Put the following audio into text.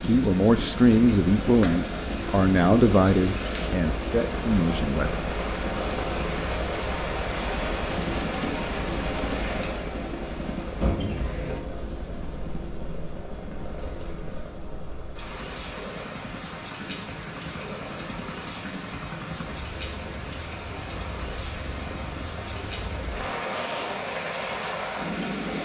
Two or more strings of equal length are now divided and set in motion weather.